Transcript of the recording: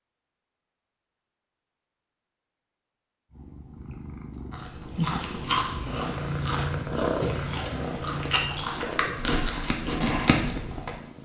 (no speech)